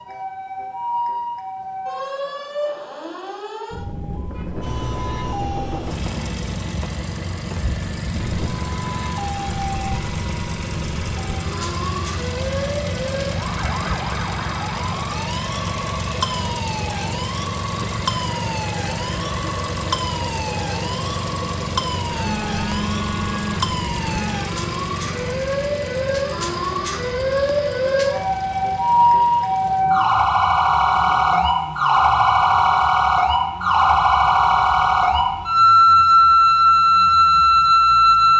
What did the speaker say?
(no speech)